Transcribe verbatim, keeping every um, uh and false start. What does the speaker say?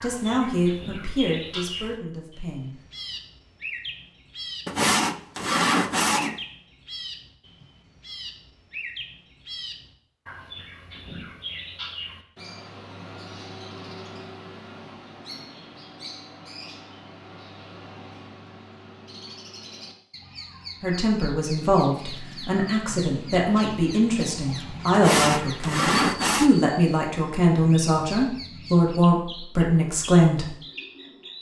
Just now he appeared was burdened of pain. Her temper was involved, an accident that might be interesting. I'll light your candle. Do let me light your candle, Miss Archer, Lord Warburton exclaimed.